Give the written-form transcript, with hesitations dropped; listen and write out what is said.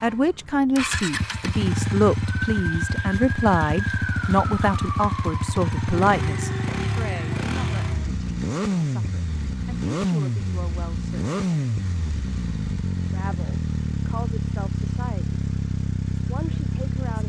At which kind of speech the beast looked pleased and replied, not without an awkward sort of politeness, "Pray, do not let me suffer, and be sure that you are well served." Rabble calls itself society. One should take her out